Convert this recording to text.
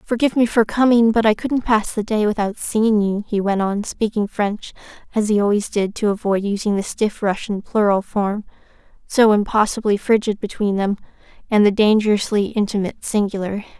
"Forgive me for coming, but I couldn't pass the day without seeing you," he went on, speaking French, as he always did, to avoid using the stiff Russian plural form, so impossibly frigid between them, and the dangerously intimate singular.